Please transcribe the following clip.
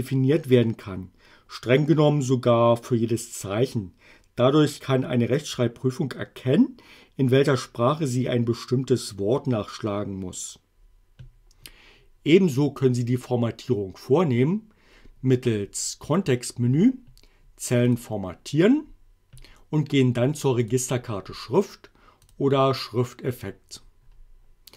definiert werden kann, streng genommen sogar für jedes Zeichen. Dadurch kann eine Rechtschreibprüfung erkennen, in welcher Sprache sie ein bestimmtes Wort nachschlagen muss. Ebenso können Sie die Formatierung vornehmen mittels Kontextmenü, Zellen formatieren und gehen dann zur Registerkarte Schrift oder Schrifteffekt.